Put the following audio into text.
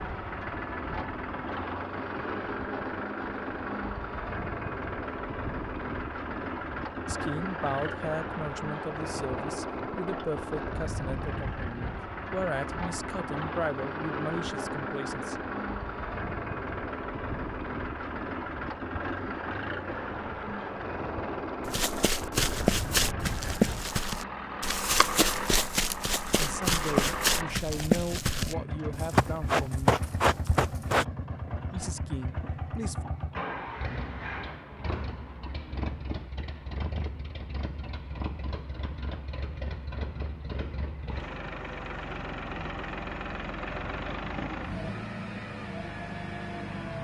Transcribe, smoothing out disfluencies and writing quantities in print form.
Skin bowed her acknowledgement of the service with a perfect castanet accompaniment, whereat Miss Cotton bridled with malicious complacency. And someday you shall know what you have done for me. Mrs. King, please.